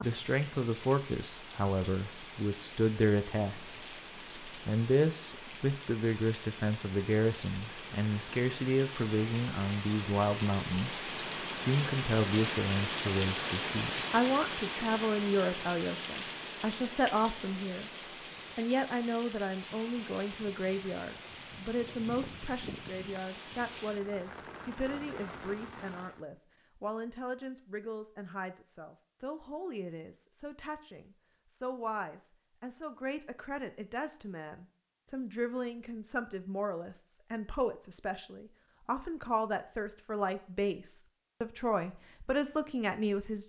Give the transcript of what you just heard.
The strength of the fortress, however, withstood their attack, and this, with the vigorous defense of the garrison, and the scarcity of provision on these wild mountains, soon compelled the assailants to race the sea. I want to travel in Europe, Alyosha. I shall set off from here, and yet I know that I'm only going to a graveyard. But it's a most precious graveyard, that's what it is. Stupidity is brief and artless, while intelligence wriggles and hides itself. So holy it is, so touching, so wise, and so great a credit it does to man. Some driveling, consumptive moralists, and poets especially, often call that thirst for life base of Troy, but is looking at me with his